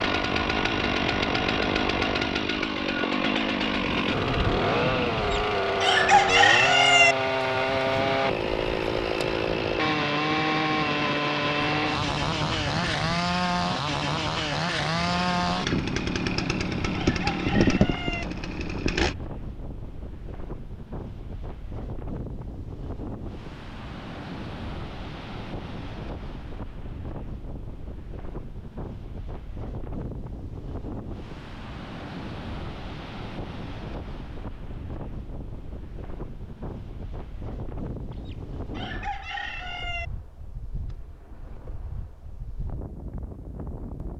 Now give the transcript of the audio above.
(no speech)